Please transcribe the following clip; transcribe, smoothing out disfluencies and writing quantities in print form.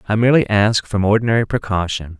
I merely ask from ordinary precaution